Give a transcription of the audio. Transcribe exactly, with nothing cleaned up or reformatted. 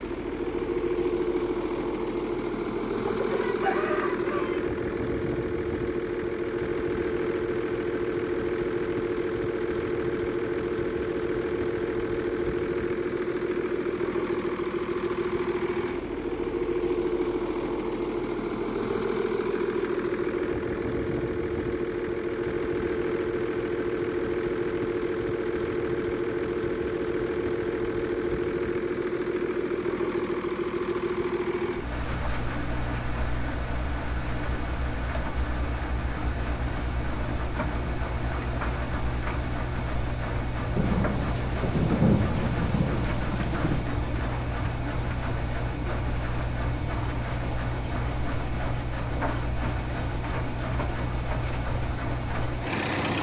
(no speech)